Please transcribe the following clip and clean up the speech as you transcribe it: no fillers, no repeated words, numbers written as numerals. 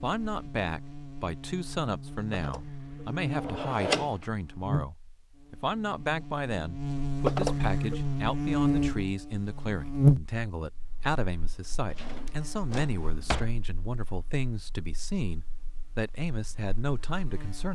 If I'm not back by 2 sunups from now, I may have to hide all during tomorrow. If I'm not back by then, put this package out beyond the trees in the clearing, and tangle it out of Amos's sight. And so many were the strange and wonderful things to be seen that Amos had no time to concern